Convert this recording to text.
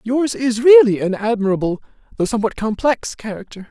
Yours is really an admirable, though somewhat complex, character.